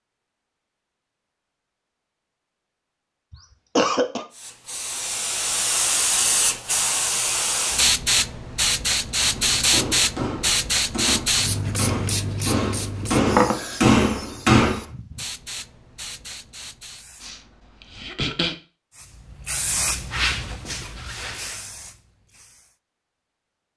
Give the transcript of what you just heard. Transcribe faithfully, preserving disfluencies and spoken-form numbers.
(no speech)